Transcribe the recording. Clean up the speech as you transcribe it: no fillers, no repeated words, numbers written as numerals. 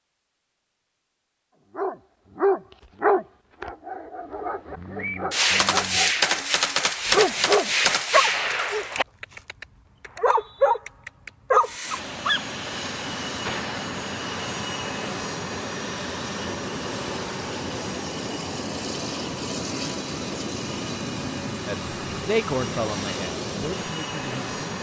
That acorn fell on my head.